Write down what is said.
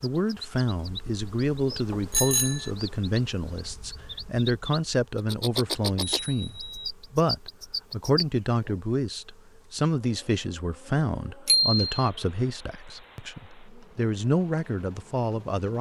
The word found is agreeable to the repulsions of the conventionalists and their concept of an overflowing stream. But, according to Dr. Buist, some of these fishes were found on the tops of haystacks. There is no record of the fall of other